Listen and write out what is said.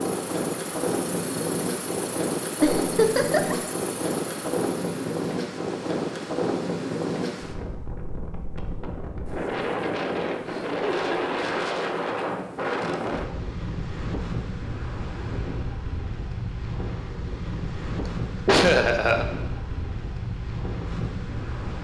(no speech)